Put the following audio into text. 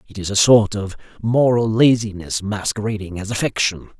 It is a sort of moral laziness masquerading as affection.